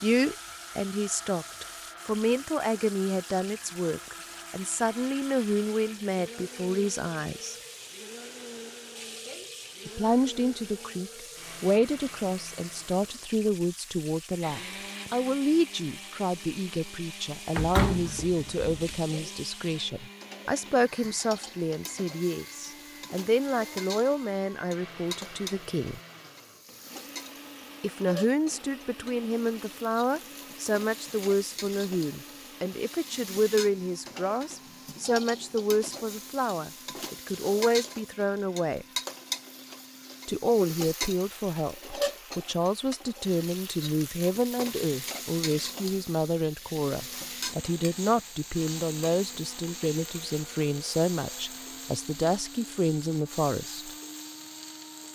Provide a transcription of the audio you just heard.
You—" and he stopped, for mental agony had done its work, and suddenly Nahoon went mad before his eyes. He plunged into the creek, waded across, and started through the woods toward the light. "I will lead you," cried the eager preacher, allowing his zeal to overcome his discretion. I spoke him softly and said yes, and then, like a loyal man, I reported to the king. If Nahoon stood between him and the flower, so much the worse for Nahoon, and if it should wither in his grasp, so much the worse for the flower. It could always be thrown away. To all he appealed for help, for Charles was determined to move heaven and earth or rescue his mother and Cora, but he did not depend on those distant relatives and friends so much as the dusky friends in the forest.